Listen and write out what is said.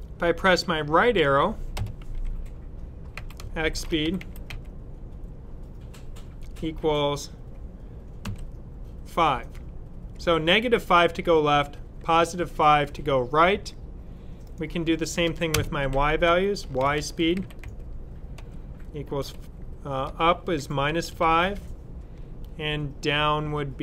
If I press my right arrow, x speed equals 5. So -5 to go left, +5 to go right. We can do the same thing with my y values. Y speed equals up is -5, and down would be